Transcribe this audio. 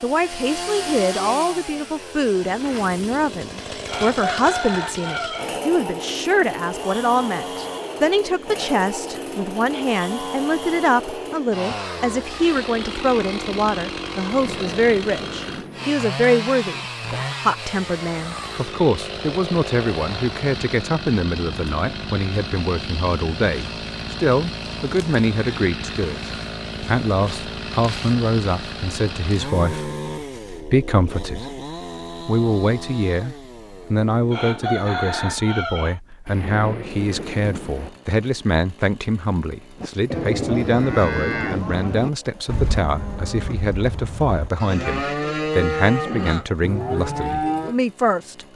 The wife hastily hid all the beautiful food and the wine in her oven, for if her husband had seen it, he would have been sure to ask what it all meant. Then he took the chest with one hand and lifted it up a little, as if he were going to throw it into the water. The host was very rich. He was a very worthy but hot-tempered man. Of course, it was not everyone who cared to get up in the middle of the night when he had been working hard all day. Still, a good many had agreed to do it. At last, Halfman rose up and said to his wife, "Be comforted. We will wait a year, and then I will go to the ogress and see the boy and how he is cared for." The headless man thanked him humbly, slid hastily down the bell rope and ran down the steps of the tower as if he had left a fire behind him. Then Hans began to ring lustily. "Me first,"